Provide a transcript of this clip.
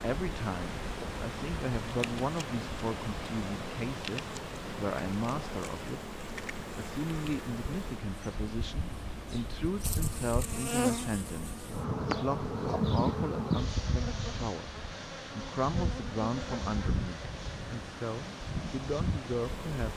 every time. I think I have got one of these 4 confusing cases where I am master of it. A seemingly insignificant preposition intrudes himself into my sentence, blocks an awful and consequent shower, and crumbles the ground from under me. And so, you don't deserve to have